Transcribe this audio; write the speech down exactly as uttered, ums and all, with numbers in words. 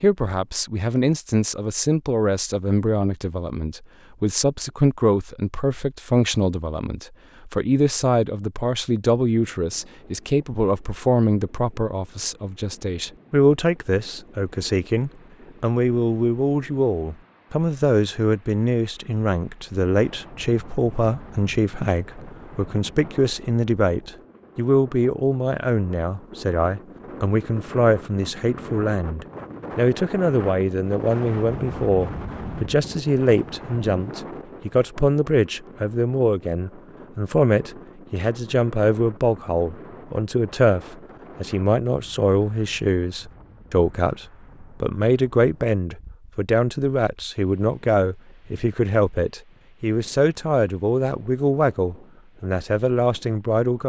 Here perhaps we have an instance of a simple arrest of embryonic development, with subsequent growth and perfect functional development, for either side of the partially double uterus is capable of performing the proper office of gestation. We will take this, O Koseikin, and we will reward you all. Some of those who had been nearest in rank to the late Chief Pauper and Chief Hag were conspicuous in the debate. You will be all my own now, said I, and we can fly from this hateful land. Now he took another way than the one we went before, but just as he leaped and jumped, he got upon the bridge over the moor again, and from it he had to jump over a bog hole onto a turf, that he might not soil his shoes. Shortcut, but made a great bend, for down to the rats he would not go if he could help it. He was so tired of all that wiggle-waggle and that everlasting bridle